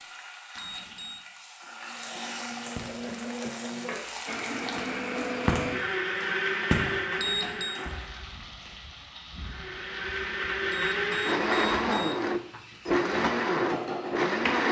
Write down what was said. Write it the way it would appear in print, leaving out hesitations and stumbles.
(no speech)